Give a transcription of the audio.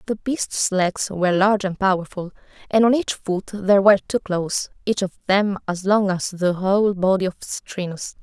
The beast's legs were large and powerful, and on each foot there were 2 claws, each of them as long as the whole body of Citrinus.